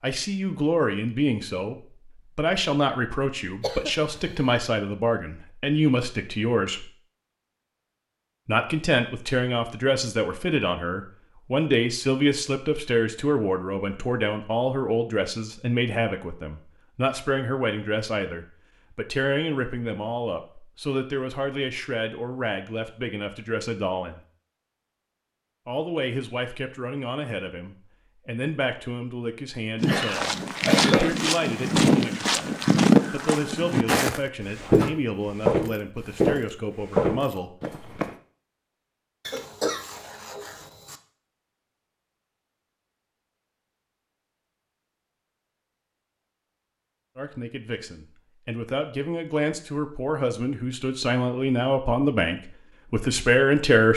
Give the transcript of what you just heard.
I see you glory in being so, but I shall not reproach you, but shall stick to my side of the bargain, and you must stick to yours." Not content with tearing off the dresses that were fitted on her, one day Sylvia slipped upstairs to her wardrobe and tore down all her old dresses and made havoc with them, not sparing her wedding dress either, but tearing and ripping them all up, so that there was hardly a shred or rag left big enough to dress a doll in. All the way his wife kept running on ahead of him, and then back to him to lick his hand and so on. They were delighted at taking exercise, but though Sylvia was affectionate and amiable enough to let him put the stereoscope over her muzzle, stark-naked vixen, and without giving a glance to her poor husband, who stood silently now upon the bank, with despair and terror